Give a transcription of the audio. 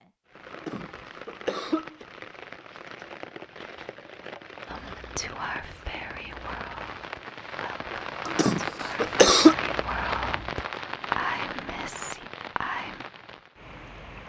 to our fairy world. Welcome to our fairy world. I miss you.